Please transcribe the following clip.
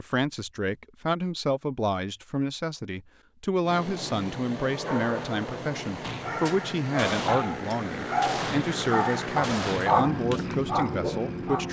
Francis Drake found himself obliged, from necessity, to allow his son to embrace the maritime profession, for which he had an ardent longing, and to serve as cabin boy on board a coasting vessel which